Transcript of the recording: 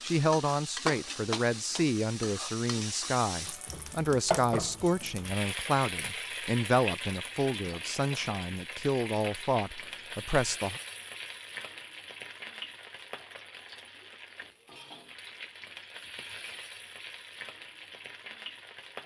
She held on straight for the Red Sea under a serene sky, under a sky scorching and unclouded, enveloped in a fulgure of sunshine that killed all thought, oppressed the